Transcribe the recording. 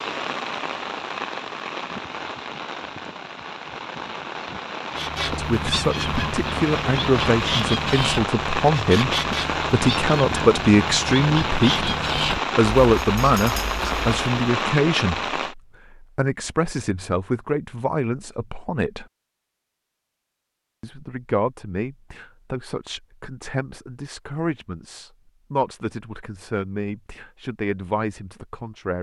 with such particular aggravations of insult upon him, that he cannot but be extremely piqued, as well at the manner as from the occasion, and expresses himself with great violence upon it. With regard to me, though such contempts and discouragements, not that it would concern me, should they advise him to the contrary.